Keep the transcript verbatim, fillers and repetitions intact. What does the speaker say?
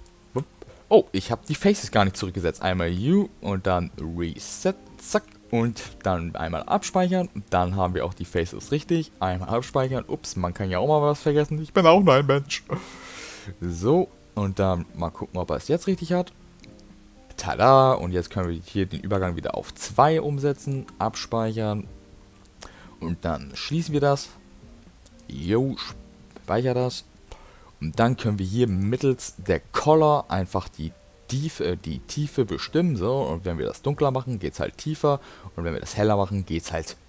Oh, ich habe die Faces gar nicht zurückgesetzt. Einmal U und dann Reset, zack. Und dann einmal abspeichern. Dann haben wir auch die Faces richtig. Einmal abspeichern. Ups, man kann ja auch mal was vergessen. Ich bin auch nur ein Mensch. So, und dann mal gucken, ob er es jetzt richtig hat. Tada! Und jetzt können wir hier den Übergang wieder auf zwei umsetzen. Abspeichern. Und dann schließen wir das. Jo, speicher das. Und dann können wir hier mittels der Color einfach die Tiefe, die Tiefe bestimmen. So, und wenn wir das dunkler machen, geht es halt tiefer. Und wenn wir das heller machen, geht es halt